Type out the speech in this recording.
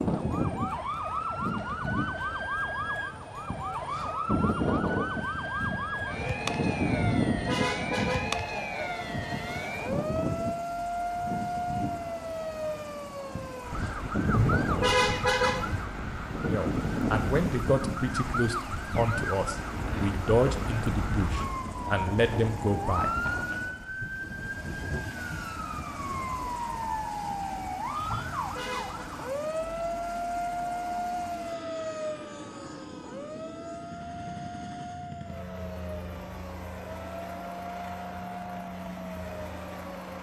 And when they got pretty close onto us, we dodged into the bush and let them go by.